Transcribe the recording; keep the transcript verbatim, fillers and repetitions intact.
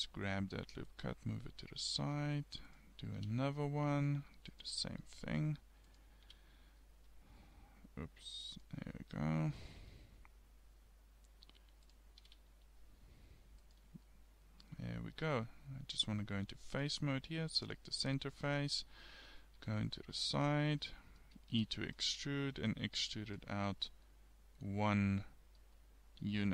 Let's grab that loop cut, move it to the side, do another one, do the same thing. Oops, there we go. There we go. I just want to go into face mode here, select the center face, go into the side, E to extrude, and extrude it out one unit.